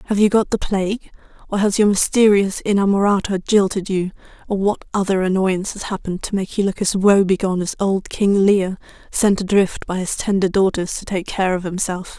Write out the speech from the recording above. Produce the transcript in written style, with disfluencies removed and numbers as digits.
Have you got the plague? Or has your mysterious inamorata jilted you? Or what other annoyance has happened to make you look as woebegone as old King Lear, sent adrift by his tender daughters to take care of himself?